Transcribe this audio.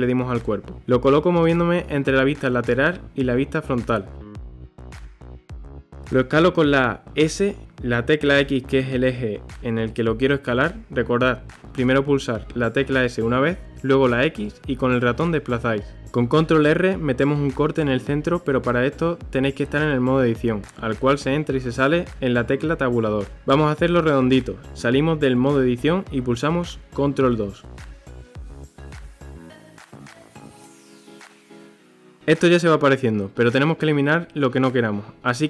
le dimos al cuerpo. Lo coloco moviéndome entre la vista lateral y la vista frontal. Lo escalo con la S, la tecla X, que es el eje en el que lo quiero escalar. Recordad, primero pulsar la tecla S una vez, luego la X y con el ratón desplazáis. Con control R metemos un corte en el centro, pero para esto tenéis que estar en el modo edición, al cual se entra y se sale en la tecla tabulador. Vamos a hacerlo redondito. Salimos del modo edición y pulsamos control 2. Esto ya se va apareciendo, pero tenemos que eliminar lo que no queramos, así